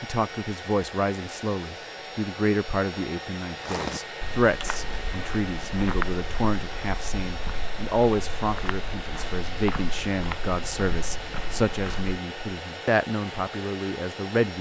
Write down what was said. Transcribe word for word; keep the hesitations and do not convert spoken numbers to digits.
He talked with his voice rising slowly through the greater part of the eighth and ninth days. Threats, entreaties mingled with a torrent of half-sane and always frothy repentance for his vacant sham of God's service, such as made me pity him. That known popularly as the Red